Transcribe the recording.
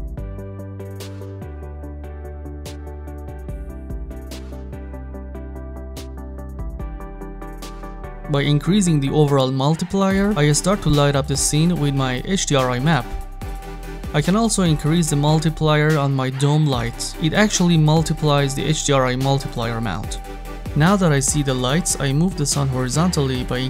By increasing the overall multiplier, I start to light up the scene with my HDRI map. I can also increase the multiplier on my dome lights. It actually multiplies the HDRI multiplier amount. Now that I see the lights, I move the sun horizontally by